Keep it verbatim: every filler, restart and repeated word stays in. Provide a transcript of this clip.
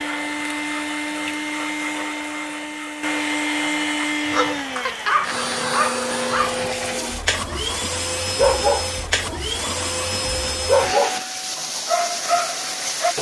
(no speech)